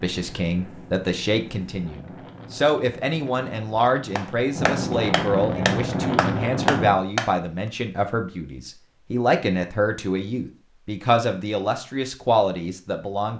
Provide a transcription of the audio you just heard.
Vicious king, that the sheikh continued. So if anyone enlarge in praise of a slave girl and wish to enhance her value by the mention of her beauties, he likeneth her to a youth, because of the illustrious qualities that belong